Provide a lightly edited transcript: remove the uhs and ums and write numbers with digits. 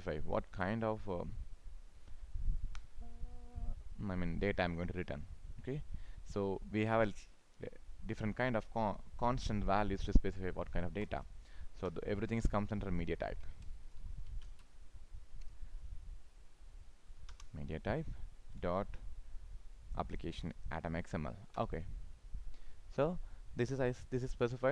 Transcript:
what kind of data I'm going to return. Okay, so we have a different kind of constant values to specify what kind of data. So everything comes under media type. Media type dot application atom XML. Okay, so this is specified